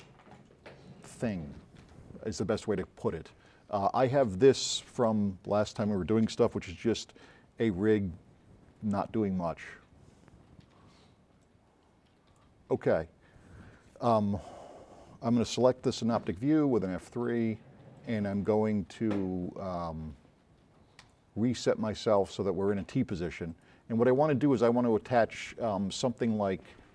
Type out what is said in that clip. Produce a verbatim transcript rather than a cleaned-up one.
thing, is the best way to put it. Uh, I have this from last time we were doing stuff, which is just a rig not doing much. Okay. Um, I'm going to select the synoptic view with an F three, and I'm going to um, reset myself so that we're in a T position. And what I want to do is I want to attach um, something like